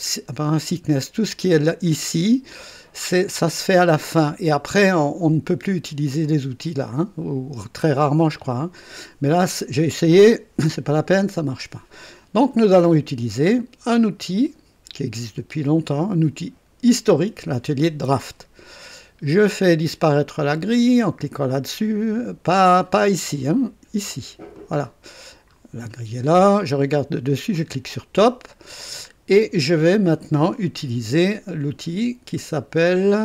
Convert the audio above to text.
en sickness. Tout ce qui est là, ici, ça se fait à la fin. Et après, on ne peut plus utiliser les outils là, hein, ou très rarement, je crois. Hein. Mais là, j'ai essayé, c'est pas la peine, ça marche pas. Donc, nous allons utiliser un outil qui existe depuis longtemps, un outil historique, l'atelier de draft. Je fais disparaître la grille en cliquant là-dessus, pas ici, hein, ici, voilà. La grille est là, je regarde dessus, je clique sur Top, et je vais maintenant utiliser l'outil qui s'appelle